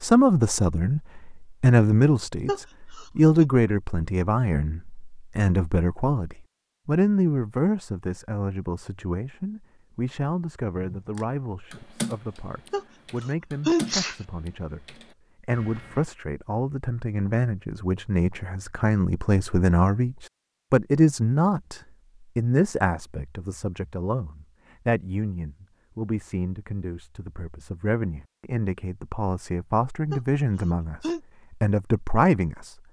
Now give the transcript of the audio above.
Some of the southern and of the middle states yield a greater plenty of iron, and of better quality. But in the reverse of this eligible situation, we shall discover that the rival ships of the parts would make them tax upon each other, and would frustrate all the tempting advantages which nature has kindly placed within our reach. But it is not in this aspect of the subject alone that union will be seen to conduce to the purpose of revenue, indicate the policy of fostering divisions among us, and of depriving us